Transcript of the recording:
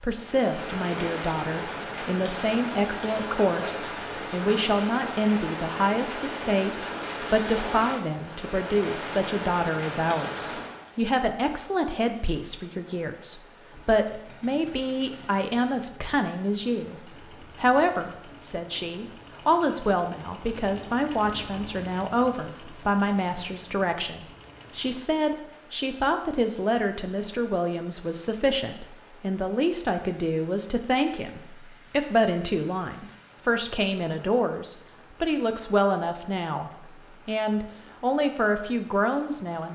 Persist, my dear daughter, in the same excellent course, and we shall not envy the highest estate, but defy them to produce such a daughter as ours. You have an excellent headpiece for your years, but maybe I am as cunning as you. However, said she, all is well now, because my watchments are now over, by my master's direction. She said she thought that his letter to Mr. Williams was sufficient, and the least I could do was to thank him, if but in 2 lines. First came in adores, but he looks well enough now, and only for a few groans now and